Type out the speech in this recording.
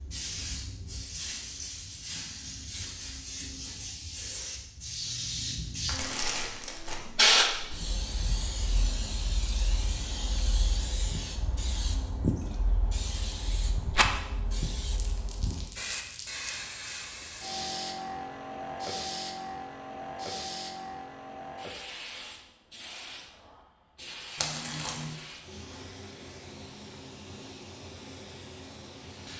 (no speech)